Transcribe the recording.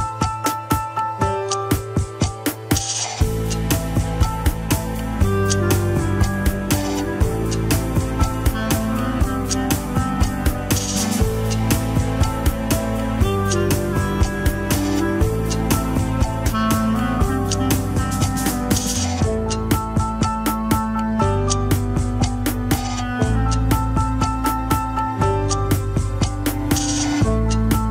(no speech)